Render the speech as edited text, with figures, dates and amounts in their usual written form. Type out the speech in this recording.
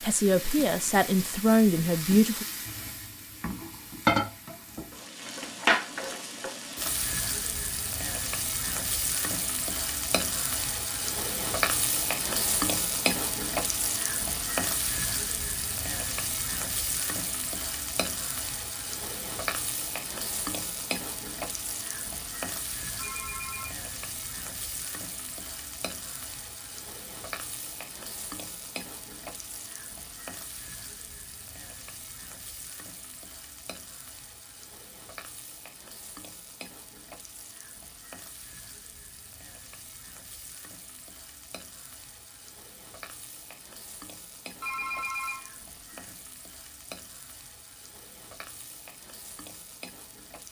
Cassiopeia sat enthroned in her beautiful...